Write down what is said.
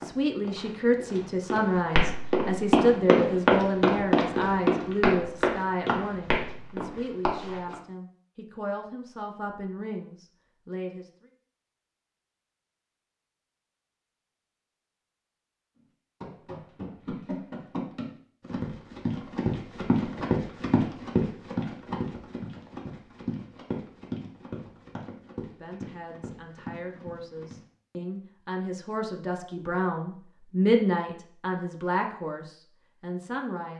Sweetly she curtsied to Sunrise, as he stood there with his golden hair and his eyes blue as the sky at morning, and sweetly she asked him. He coiled himself up in rings, laid his bent heads on tired horses, on his horse of dusky brown, Midnight on his black horse, and Sunrise